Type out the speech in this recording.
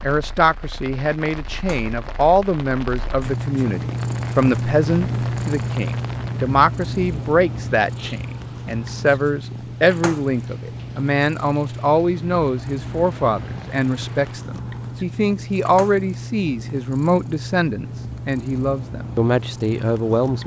Aristocracy had made a chain of all the members of the community, from the peasant to the king. Democracy breaks that chain and severs every link of it. A man almost always knows his forefathers and respects them. He thinks he already sees his remote descendants, and he loves them. Your Majesty overwhelms me.